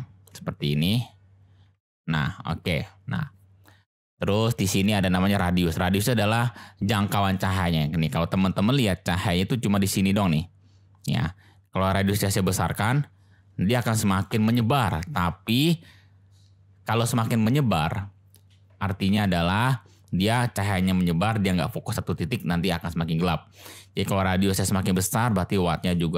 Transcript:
Seperti ini. Nah, oke. Nah, terus di sini ada namanya radius. Radius adalah jangkauan cahayanya. Nih, kalau teman-teman lihat cahaya itu cuma di sini dong nih. Ya, kalau radiusnya saya besarkan, dia akan semakin menyebar. Tapi kalau semakin menyebar, artinya adalah dia cahayanya menyebar, dia nggak fokus satu titik, nanti akan semakin gelap. Jadi kalau radiusnya semakin besar, berarti wattnya juga